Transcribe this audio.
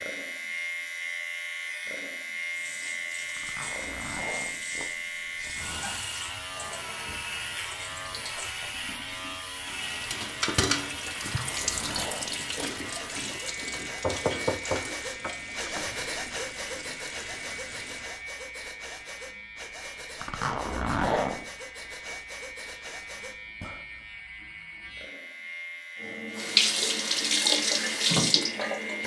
(no speech)